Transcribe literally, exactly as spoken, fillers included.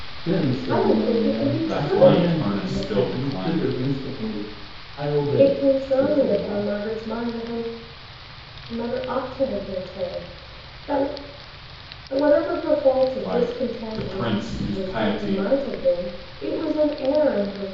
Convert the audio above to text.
That flight harness still declined. It came slowly upon Margaret's mind that her mother ought to have been told that whatever her faults of discontent the prince whose piety might have been, it was an error in her